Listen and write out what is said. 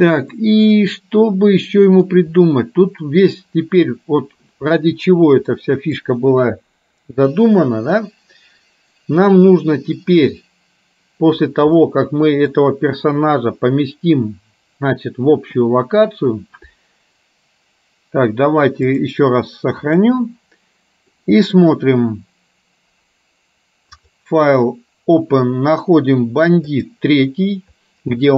Так, и чтобы еще ему придумать? Тут весь теперь, вот ради чего эта вся фишка была задумана, да? Нам нужно теперь, после того, как мы этого персонажа поместим, значит, в общую локацию. Так, давайте еще раз сохраню. И смотрим. Файл Open, находим бандит 3, где